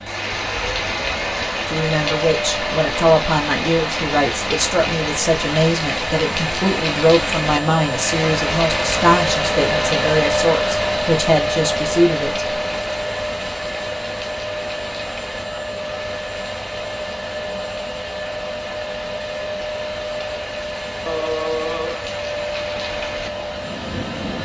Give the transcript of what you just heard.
The remember which, when it fell upon my ears, he writes, it struck me with such amazement that it completely drove from my mind a series of most astonishing statements of various sorts which had just preceded it.